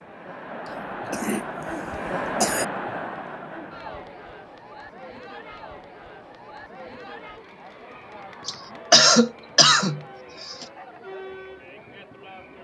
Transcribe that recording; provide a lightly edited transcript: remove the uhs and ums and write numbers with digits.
(no speech)